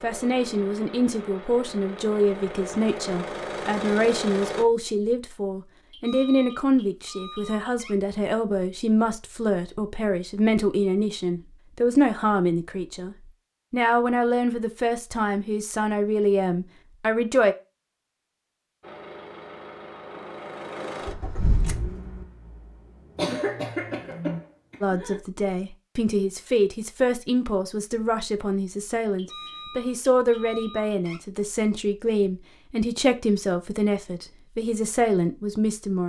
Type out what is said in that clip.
Fascination was an integral portion of Julia Vickers' nature. Admiration was all she lived for, and even in a convict ship with her husband at her elbow, she must flirt or perish of mental inanition. There was no harm in the creature. Now, when I learn for the first time whose son I really am, I rejoice. Bloods of the day. Leaping to his feet, his first impulse was to rush upon his assailant, but he saw the ready bayonet of the sentry gleam, and he checked himself with an effort, for his assailant was Mr. Morris.